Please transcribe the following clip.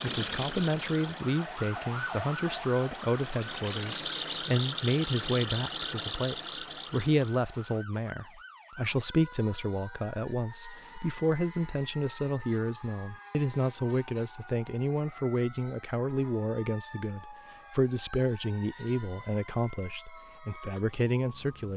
With his complimentary leave-taking, the hunter strode out of headquarters, and made his way back to the place where he had left his old mare. "I shall speak to Mr. Walcott at once, before his intention to settle here is known. It is not so wicked as to thank anyone for waging a cowardly war against the good, for disparaging the able and accomplished, and fabricating and circulating